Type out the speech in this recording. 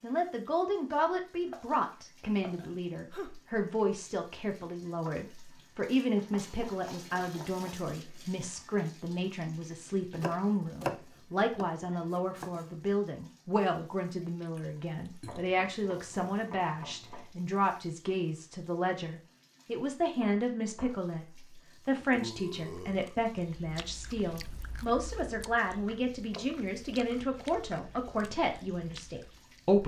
"Then let the golden goblet be brought," commanded the leader, her voice still carefully lowered. For even if Miss Picolet was out of the dormitory, Miss Scrimp, the matron, was asleep in her own room, likewise on the lower floor of the building. "Well," grunted the miller again, but he actually looked somewhat abashed and dropped his gaze to the ledger. It was the hand of Miss Picolet, the French teacher, and it beckoned Madge Steele. "Most of us are glad when we get to be juniors to get into a quarto, a quartet, you understand." "Oh,